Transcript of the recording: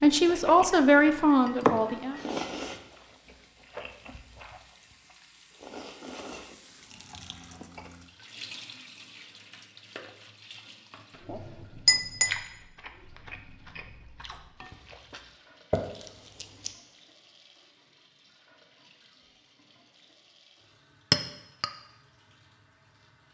And she was also very fond of all the animals.